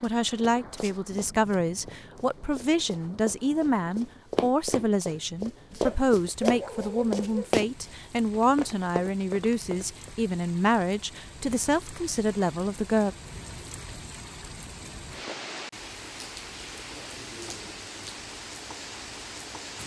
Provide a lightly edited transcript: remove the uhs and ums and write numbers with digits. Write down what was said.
What I should like to be able to discover is, what provision does either man or civilization propose to make for the woman whom fate and wanton irony reduces, even in marriage, to the self-considered level of the girl?